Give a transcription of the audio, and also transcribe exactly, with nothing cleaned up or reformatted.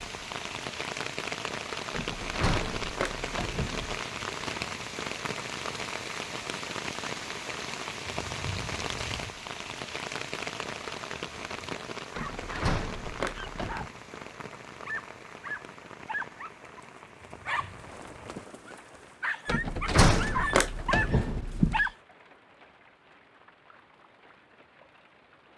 (no speech)